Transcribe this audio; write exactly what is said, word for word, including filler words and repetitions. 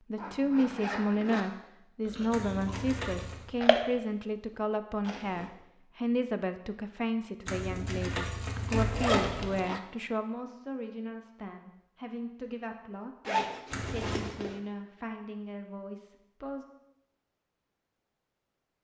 The two Misses Molyneux, these nobleman's sisters, came presently to call upon her, and Isabel took a fancy to the young lady, who appeared to her to show a most original stand, having to give up lot, taking to, you know, finding her voice, paused